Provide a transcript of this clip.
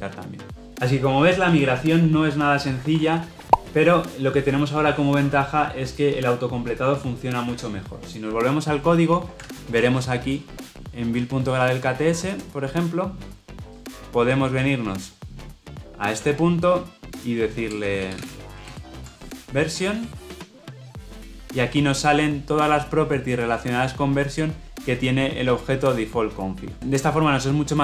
también. Así que como ves, la migración no es nada sencilla, pero lo que tenemos ahora como ventaja es que el autocompletado funciona mucho mejor. Si nos volvemos al código, veremos aquí en build.gradelkts, por ejemplo, podemos venirnos a este punto y decirle version, y aquí nos salen todas las properties relacionadas con version que tiene el objeto default config. De esta forma nos es mucho más